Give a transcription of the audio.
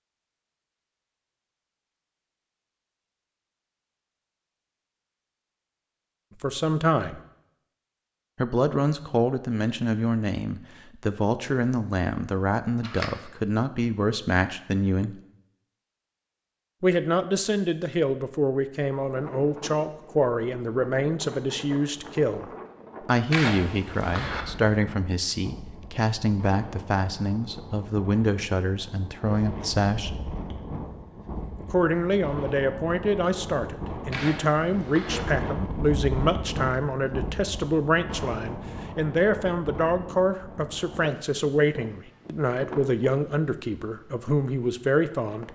For some time. Her blood runs cold at the mention of your name. The vulture and the lamb, the rat and the dove, could not be worse matched than Ewing. We had not descended the hill before we came on an old chalk quarry and the remains of a disused kiln. "I hear you," he cried, starting from his seat, casting back the fastenings of the window shutters and throwing up the sash. Accordingly, on the day appointed, I started. In due time, reached Peckham, losing much time on a detestable branch line, and there found the dog cart of Sir Francis awaiting me. At night, with a young underkeeper, of whom he was very fond,